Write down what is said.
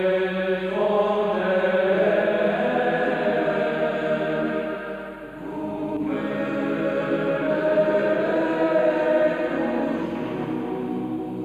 (no speech)